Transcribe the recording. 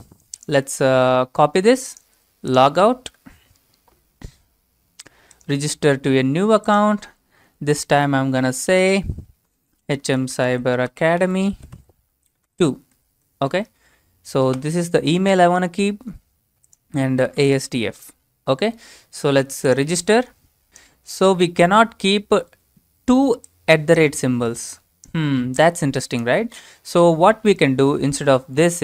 let's copy this, log out, register to a new account. This time I'm gonna say HM Cyber Academy 2. Okay, so this is the email I want to keep, and ASTF. Okay, so let's register. So we cannot keep 2 @ symbols. That's interesting, right? So what we can do instead of this